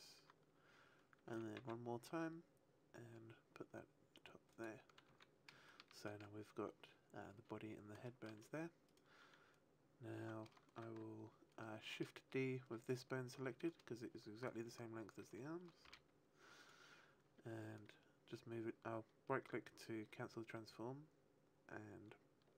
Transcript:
And then one more time, and put that at the top there. So now we've got the body and the headbones there. Now I will Shift D with this bone selected, because it is exactly the same length as the arms. And just move it, I'll right click to cancel the transform, and